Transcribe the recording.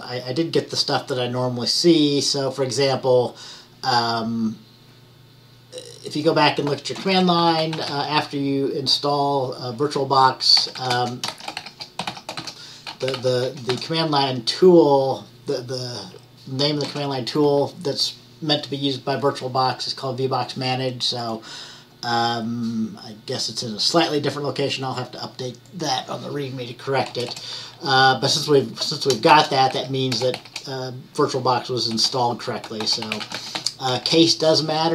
I did get the stuff that I normally see. So for example, if you go back and look at your command line after you install VirtualBox, the command line tool, the name of the command line tool that's meant to be used by VirtualBox is called VBox Manage. So I guess it's in a slightly different location. I'll have to update that on the README to correct it. But since we've got that, that means that VirtualBox was installed correctly. So case does matter.